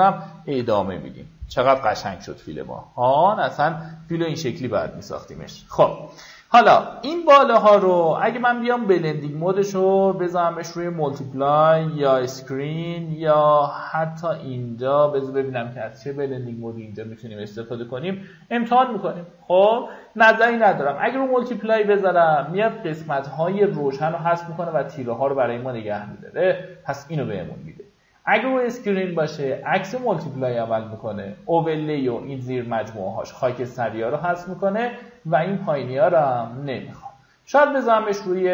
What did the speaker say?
ادامه میدیم. چقدر قشنگ شد فیل ما. اصلا فیلو این شکلی باید میساختیمش. خب حالا این بالاها رو اگه من بیام بلندینگ مودش رو بذارمش روی مولتیپلای یا اسکرین یا حتی اینجا، بذار ببینم که از چه بلندینگ مودی اینجا میتونیم استفاده کنیم، امتحان میکنیم. خب نظری ندارم. اگه رو مولتیپلای بذارم میاد قسمت های روشن رو حذف میکنه و تیره ها رو برای ما نگه میداره، پس اینو بهمون میده. اگه رو اسکرین باشه عکس مولتیپلای عمل میکنه، اوورلی و این زیر مجموعه هاش خاکستری ها رو حذف میکنه و این پایینی ها رو هم نمیخوام. شاید بذارمش روی